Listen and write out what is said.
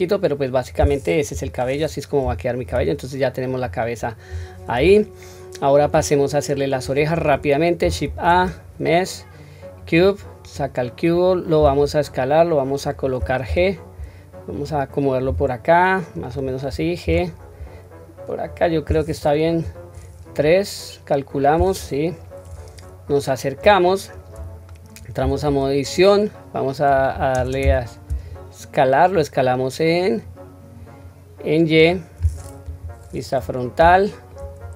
Pero pues básicamente ese es el cabello, así es como va a quedar mi cabello. Entonces ya tenemos la cabeza ahí. Ahora pasemos a hacerle las orejas rápidamente. Shift A, Mesh, Cube, saca el cubo, lo vamos a escalar, lo vamos a colocar G. Vamos a acomodarlo por acá, más o menos así, G. Por acá yo creo que está bien. 3, calculamos, ¿sí? Nos acercamos, entramos a modo edición, vamos a darle a escalar, lo escalamos en Y, vista frontal,